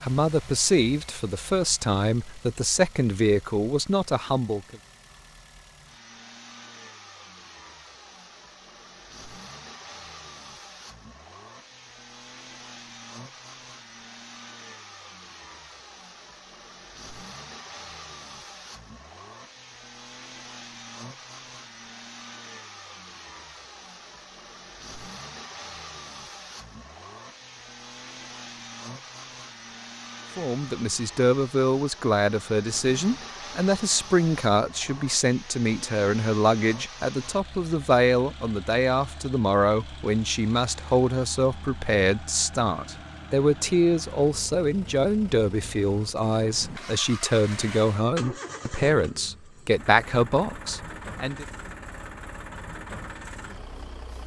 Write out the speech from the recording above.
Her mother perceived for the first time that the second vehicle was not a humble that Mrs. d'Urberville was glad of her decision, and that a spring cart should be sent to meet her and her luggage at the top of the vale on the day after the morrow, when she must hold herself prepared to start. There were tears also in Joan d'Urbifield's eyes as she turned to go home. The parents get back her box, and